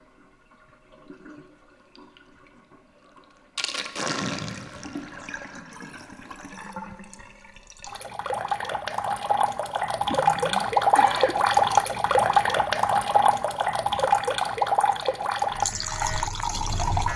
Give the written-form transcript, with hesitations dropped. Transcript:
(no speech)